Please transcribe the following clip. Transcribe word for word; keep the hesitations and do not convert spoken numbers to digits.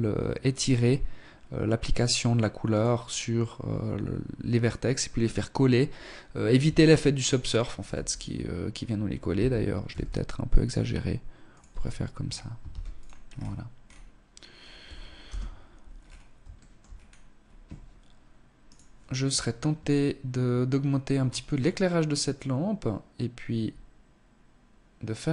le, étirer euh, l'application de la couleur sur euh, le, les vertex et puis les faire coller, euh, éviter l'effet du subsurf en fait, ce qui, euh, qui vient nous les coller. D'ailleurs je l'ai peut-être un peu exagéré, on pourrait faire comme ça, voilà. Je serais tenté d'augmenter un petit peu l'éclairage de cette lampe et puis de faire